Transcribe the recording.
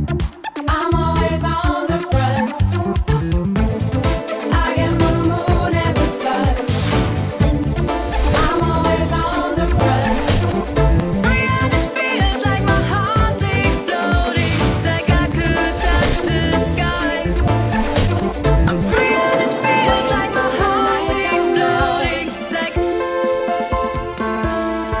(no speech)